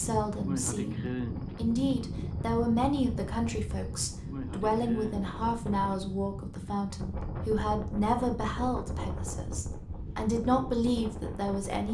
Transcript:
seldom seen. Indeed, there were many of the country folks, dwelling within half an hour's walk of the fountain, who had never beheld Pegasus, and did not believe that there was any